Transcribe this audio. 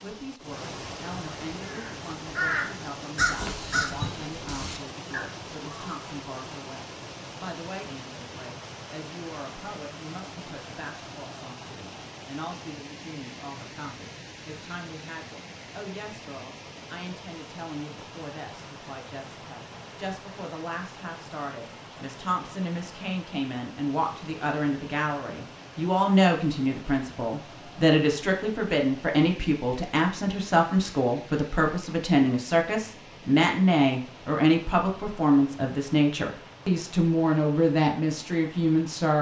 With these words, Eleanor angrily flung the broken cup on the dock and walked down the aisle toward the door, but Miss Thompson barred her way. "By the way, Aunt Ridgway, as you are a poet, you mustn't put basketball songs to me, and I'll see that the juniors all have copies. It's time we had one." "Oh, yes, girls. I intended telling you before this," replied Jessica. Just before the last half started, Miss Thompson and Miss Kane came in and walked to the other end of the gallery. "You all know," continued the principal, "that it is strictly forbidden for any pupil to absent herself from school for the purpose of attending a circus, matinee, or any public performance of this nature." "Pleased to mourn over that mystery of human sorrow.